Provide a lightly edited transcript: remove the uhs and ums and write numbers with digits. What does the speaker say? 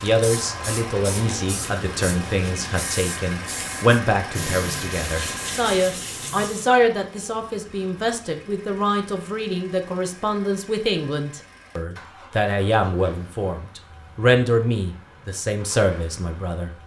The others, a little uneasy at the turn things had taken, went back to Paris together. Sire, I desire that this office be invested with the right of reading the correspondence with England. That I am well informed. Render me the same service, my brother.